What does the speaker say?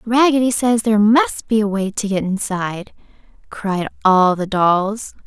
Raggedy says there must be a way to get inside, cried all the dolls.